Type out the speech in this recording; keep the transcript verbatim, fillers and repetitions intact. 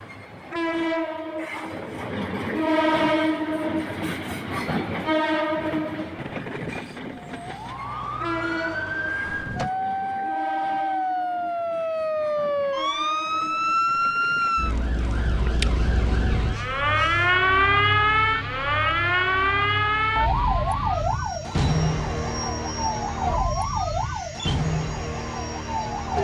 (no speech)